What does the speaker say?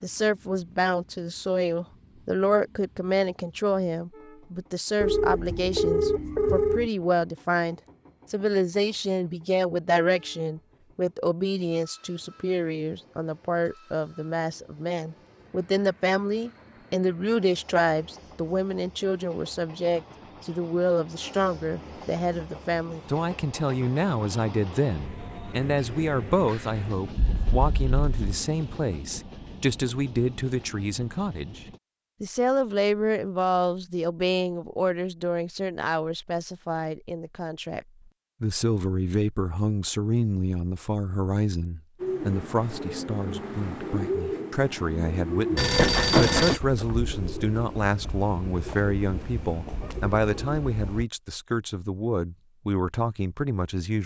The serf was bound to the soil. The Lord could command and control him, but the serf's obligations were pretty well defined. Civilization began with direction, with obedience to superiors on the part of the mass of men. Within the family, in the rudest tribes, the women and children were subject to the will of the stronger, the head of the family. So I can tell you now as I did then, and as we are both, I hope, walking on to the same place, just as we did to the trees and cottage. The sale of labor involves the obeying of orders during certain hours specified in the contract. The silvery vapor hung serenely on the far horizon, and the frosty stars blinked brightly. Treachery I had witnessed, but such resolutions do not last long with very young people, and by the time we had reached the skirts of the wood, we were talking pretty much as usual.